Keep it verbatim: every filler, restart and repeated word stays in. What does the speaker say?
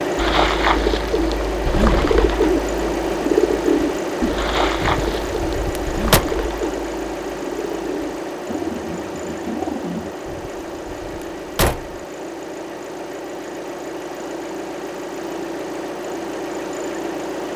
(no speech)